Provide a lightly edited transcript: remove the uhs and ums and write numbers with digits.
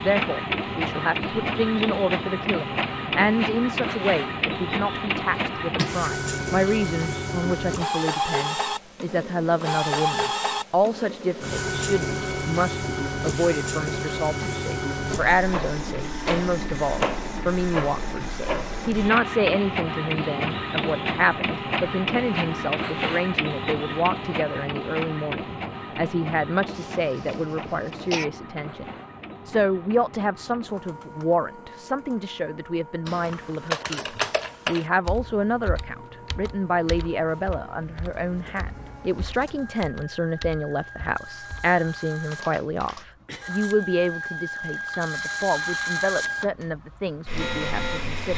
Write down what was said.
Therefore, we shall have to put things in order for the killing, and in such a way that we cannot be taxed with a crime. My reason, on which I can fully depend, is that I love another woman. All such difficulties should be, must be, avoided for Mr. Salter's sake, for Adam's own sake, and most of all, for Mimi Watford's sake. He did not say anything to him then of what had happened, but contented himself with arranging that they would walk together in the early morning, as he had much to say that would require serious attention. So, we ought to have some sort of warrant, something to show that we have been mindful of her feelings. We have also another account, written by Lady Arabella under her own hand. It was striking 10 when Sir Nathaniel left the house, Adam seeing him quietly off. You will be able to dissipate some of the fog which envelops certain of the things which we have to consider.